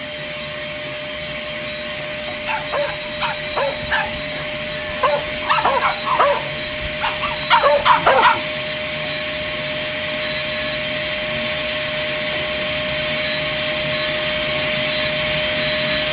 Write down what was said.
(no speech)